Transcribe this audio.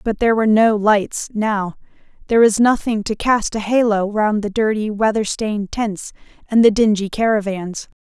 But there were no lights now. There was nothing to cast a halo round the dirty, weather-stained tents and the dingy caravans.